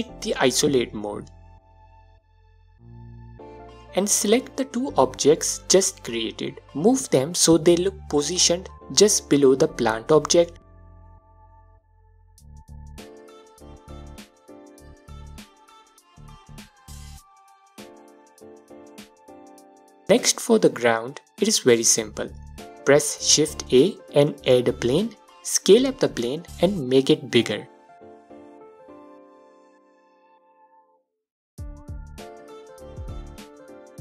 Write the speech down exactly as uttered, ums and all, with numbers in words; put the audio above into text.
the isolate mode and select the two objects just created. Move them so they look positioned just below the plant object. Next, for the ground, it is very simple. Press Shift A and add a plane, scale up the plane and make it bigger.